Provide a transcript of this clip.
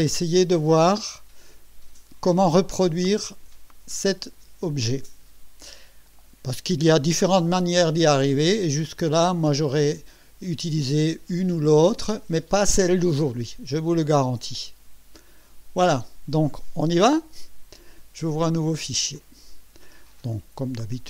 Essayez de voir comment reproduire cet objet. Parce qu'il y a différentes manières d'y arriver, et jusque-là, moi j'aurais utilisé une ou l'autre, mais pas celle d'aujourd'hui, je vous le garantis. Voilà, donc on y va. J'ouvre un nouveau fichier. Donc comme d'habitude,